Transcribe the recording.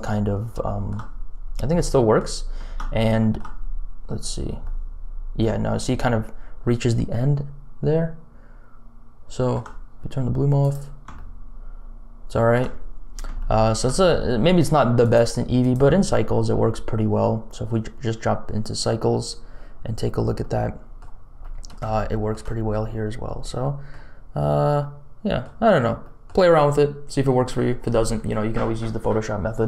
kind of, I think it still works. And let's see. Yeah, no, see, it kind of reaches the end there. So if you turn the bloom off, it's all right. So it's maybe it's not the best in Eevee, but in cycles it works pretty well. So if we just drop into cycles and take a look at that, it works pretty well here as well. So yeah, I don't know. Play around with it, see if it works for you. If it doesn't, you know, you can always use the Photoshop method.